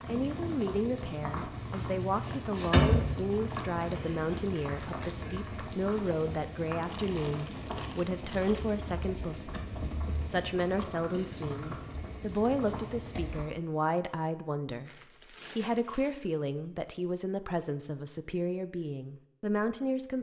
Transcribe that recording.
Anyone meeting the pair, as they walked with the long, swinging stride of the mountaineer up the steep mill road that gray afternoon, would have turned for a second look. Such men are seldom seen. The boy looked at the speaker in wide-eyed wonder. He had a queer feeling that he was in the presence of a superior being. The mountaineer's